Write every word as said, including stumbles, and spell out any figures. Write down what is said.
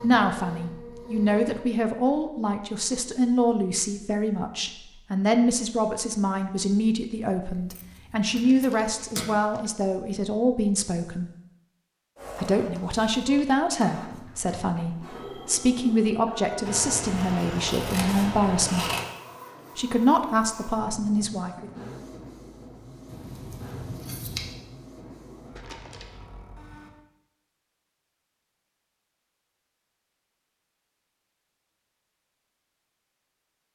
Now, Fanny, you know that we have all liked your sister-in-law Lucy very much. And then Missus Roberts's mind was immediately opened, and she knew the rest as well as though it had all been spoken. I don't know what I should do without her, said Fanny, speaking with the object of assisting her ladyship in her embarrassment. She could not ask the parson and his wife.